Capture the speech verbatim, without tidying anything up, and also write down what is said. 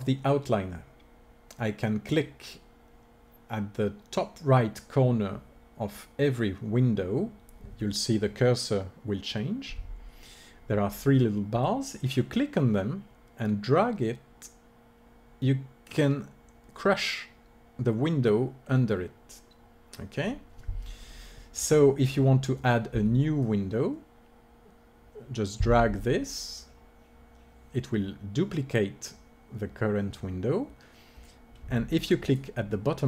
the outliner, I can click at the top right corner of every window. You'll see the cursor will change. There are three little bars. If you click on them and drag it, you can crush the window under it. Okay? So if you want to add a new window, just drag this. It will duplicate the current window. And if you click at the bottom